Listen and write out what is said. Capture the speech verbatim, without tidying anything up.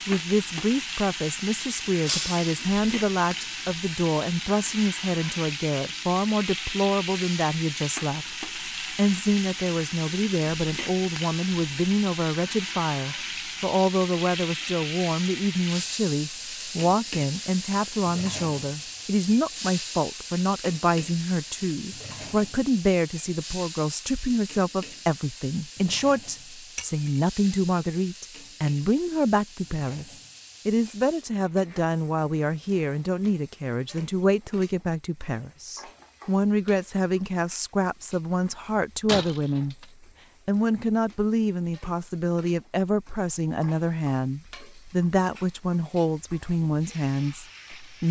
With this brief preface, Mister Squeers applied his hand to the latch of the door, and thrusting his head into a garret far more deplorable than that he had just left, and seeing that there was nobody there but an old woman who was bending over a wretched fire, for although the weather was still warm, the evening was chilly, walked in and tapped her on the shoulder. "It is not my fault for not advising her too, for I couldn't bear to see the poor girl stripping herself of everything. In short, say nothing to Marguerite, and bring her back to Paris. It is better to have that done while we are here and don't need a carriage than to wait till we get back to Paris. One regrets having cast scraps of one's heart to other women, and one cannot believe in the possibility of ever pressing another hand than that which one holds between one's hands.